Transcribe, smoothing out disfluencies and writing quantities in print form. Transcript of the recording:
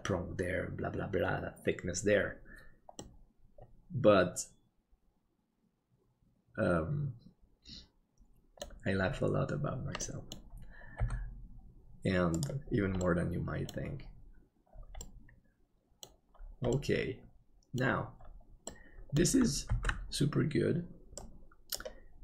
prong there, blah, blah, blah, that thickness there. But I laugh a lot about myself, and even more than you might think. Okay, now this is super good.